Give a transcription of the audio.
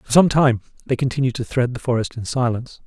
For some time, they continued to thread the forest in silence.